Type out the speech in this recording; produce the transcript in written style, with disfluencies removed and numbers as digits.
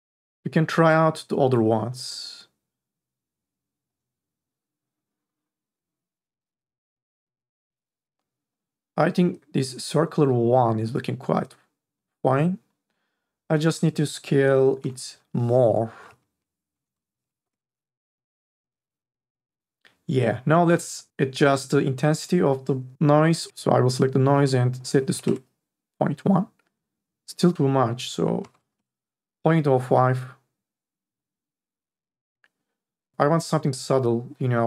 You can try out the other ones. I think this circular one is looking quite fine. I just need to scale it more. Yeah, now let's adjust the intensity of the noise. So I will select the noise and set this to 0.1. Still too much, so 0.05. I want something subtle, you know.